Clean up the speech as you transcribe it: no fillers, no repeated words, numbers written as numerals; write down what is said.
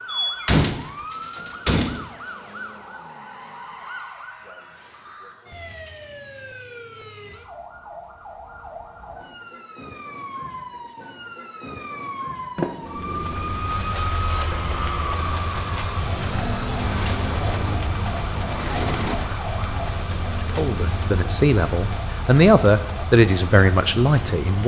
colder than at sea level, and the other that it is very much lighter in